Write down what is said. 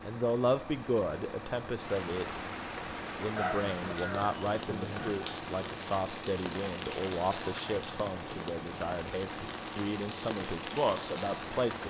And though love be good, a tempest of it in the brain will not ripen the fruits like a soft steady wind, or waft the ships home to their desired haven. Read in some of his books about the places